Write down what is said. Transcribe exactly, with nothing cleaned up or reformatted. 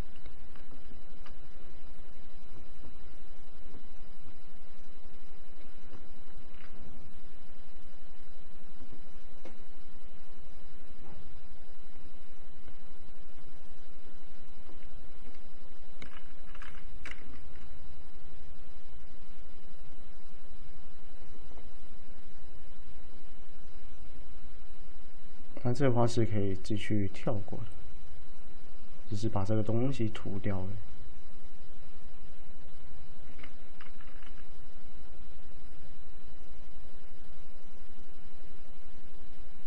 那这个话是可以继续跳过的，只是把这个东西涂掉了。